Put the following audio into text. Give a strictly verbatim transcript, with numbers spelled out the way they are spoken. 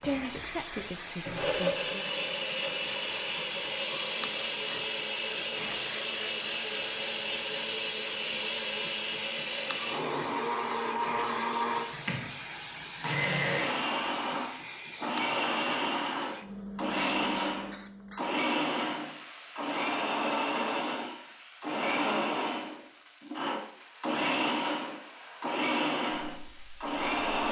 Call has accepted this trigger.